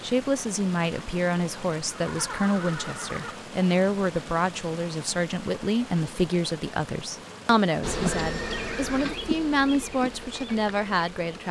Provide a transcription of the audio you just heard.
Shapeless as he might appear on his horse, that was Colonel Winchester, and there were the broad shoulders of Sergeant Whitley and the figures of the others. Dominoes, he said, is one of the few manly sports which have never had great attraction.